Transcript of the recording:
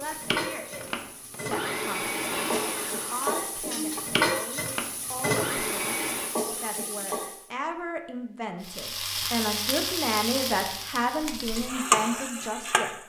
Let's do your shape. So, that were ever invented, and a good many that haven't been invented just yet.